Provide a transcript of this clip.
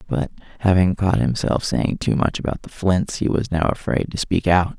but having caught himself saying too much about the Flints, he was now afraid to speak out.